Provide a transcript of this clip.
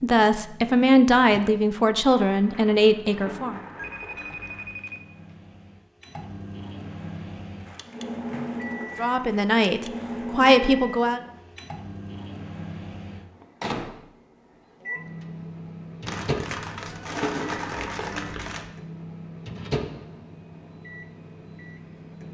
Thus, if a man died leaving 4 children and an 8-acre farm, drop in the night, quiet people go out.